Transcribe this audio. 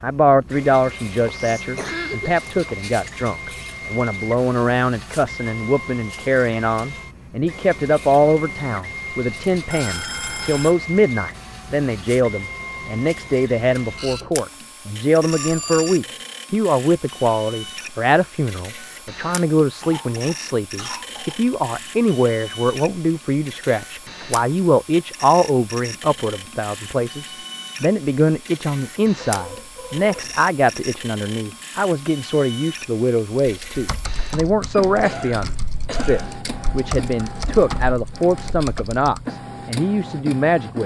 I borrowed $3 from Judge Thatcher, and Pap took it and got drunk, and went a-blowing around and cussing and whooping and carrying on, and he kept it up all over town with a tin pan till most midnight. Then they jailed him, and next day they had him before court, and jailed him again for a week. You are with equality, or at a funeral, or trying to go to sleep when you ain't sleepy. If you are anywhere where it won't do for you to scratch, why you will itch all over in upward of 1,000 places. Then it begun to itch on the inside. Next, I got to itching underneath. I was getting sort of used to the widow's ways, too. And they weren't so raspy on Fifth, which had been took out of the fourth stomach of an ox, and he used to do magic with